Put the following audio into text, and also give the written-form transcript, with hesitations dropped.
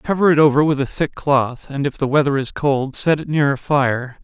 Cover it over with a thick cloth, and if the weather is cold, set it near a fire.